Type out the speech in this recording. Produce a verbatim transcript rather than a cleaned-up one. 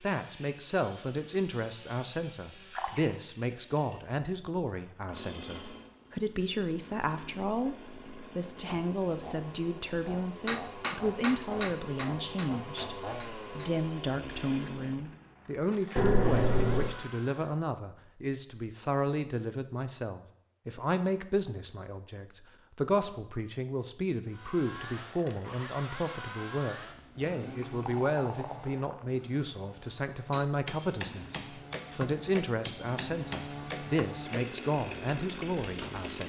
That makes self and its interests our center. This makes God and his glory our center. Could it be Teresa after all? This tangle of subdued turbulences, it was intolerably unchanged. Dim, dark-toned room. The only true way in which to deliver another is to be thoroughly delivered myself. If I make business my object, the gospel preaching will speedily prove to be formal and unprofitable work. Yea, it will be well if it be not made use of to sanctify my covetousness. For its interests our center. This makes God and his glory our center.